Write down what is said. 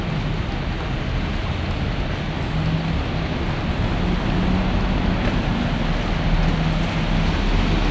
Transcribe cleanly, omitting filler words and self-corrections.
(no speech)